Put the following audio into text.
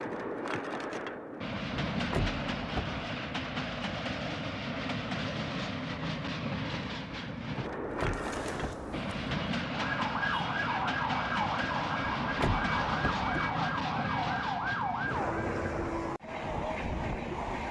(no speech)